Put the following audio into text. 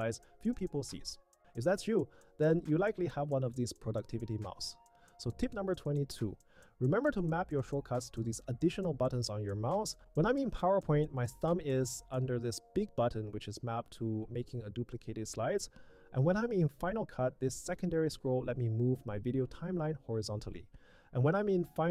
few people sees. If that's you, then you likely have one of these productivity mouse. So tip number 22, remember to map your shortcuts to these additional buttons on your mouse. When I'm in PowerPoint, my thumb is under this big button, which is mapped to making a duplicated slides. And when I'm in Final Cut, this secondary scroll let me move my video timeline horizontally. And when I'm in Final